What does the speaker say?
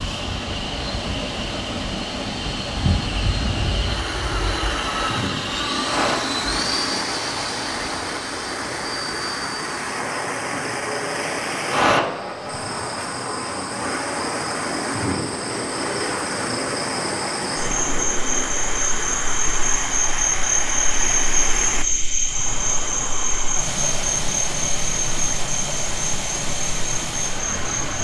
(no speech)